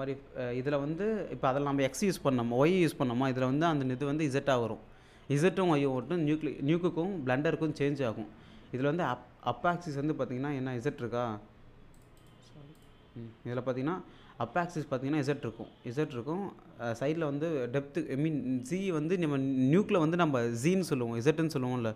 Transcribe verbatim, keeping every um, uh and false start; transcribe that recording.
மாதிரி இதில் வந்து இப்போ அதில் நம்ம எக்ஸ் யூஸ் பண்ணோம் ஒய் யூஸ் பண்ணோமா இதில் வந்து அந்த இது வந்து இசட்டாக வரும். இசட்டும் ஒய்யும் மட்டும் நியூக்ளி நியூக்குக்கும் பிளண்டருக்கும் சேஞ்ச் ஆகும். இதில் வந்து அப் அப் ஆக்சிஸ் வந்து பார்த்திங்கன்னா என்ன இசட் இருக்கா இதில் பார்த்திங்கன்னா அப் ஆக்சிஸ் பார்த்திங்கன்னா இசட் இருக்கும் இசட் இருக்கும் சைடில் வந்து டெப்த்து ஐ மீன் ஜி வந்து நம்ம நியூக்கில் வந்து நம்ம ஜின்னு சொல்லுவோம் இசட்டுன்னு சொல்லுவோம்ல